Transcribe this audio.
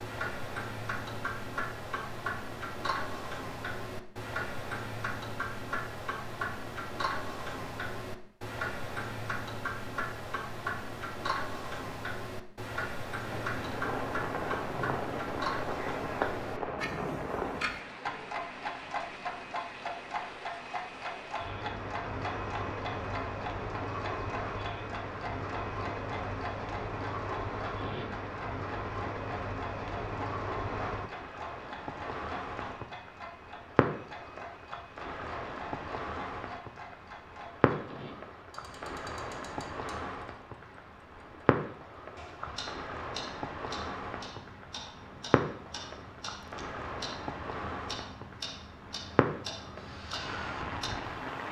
(no speech)